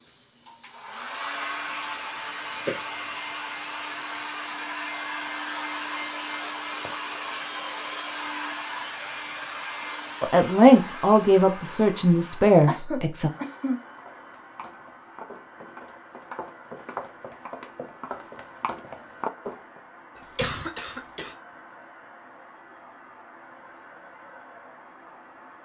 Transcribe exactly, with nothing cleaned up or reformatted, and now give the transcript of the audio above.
At length all gave up the search in despair, except